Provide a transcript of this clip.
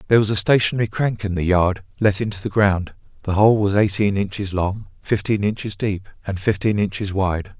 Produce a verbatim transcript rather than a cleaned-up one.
There was a stationary crank in the yard, let into the ground. The hole was eighteen inches long, fifteen inches deep, and fifteen inches wide.